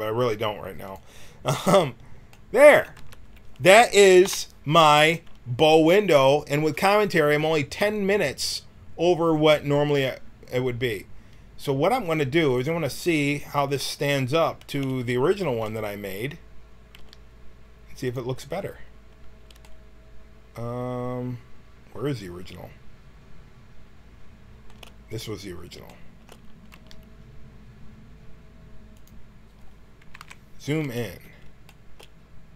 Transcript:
I really don't right now. There. That is my bow window, and with commentary, I'm only 10 minutes over what normally it would be. So what I'm going to do is I want to see how this stands up to the original one that I made. See if it looks better. Where is the original? This was the original. Zoom in.